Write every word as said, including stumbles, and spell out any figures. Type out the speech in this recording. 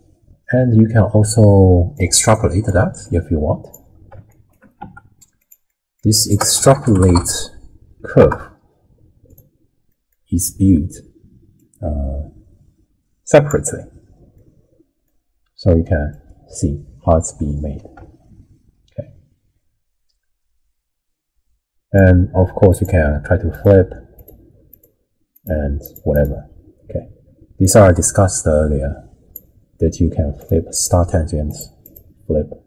And you can also extrapolate that if you want. This extrapolate curve is built uh, separately. So you can see how it's being made. Okay. And of course you can try to flip and whatever. Okay. These are discussed earlier, that you can flip star tangents, flip